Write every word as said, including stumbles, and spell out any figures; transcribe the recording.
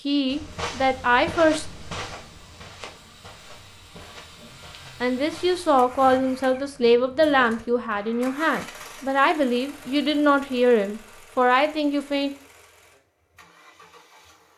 key that I first, and this you saw called himself the slave of the lamp you had in your hand. But I believe you did not hear him, for I think you faint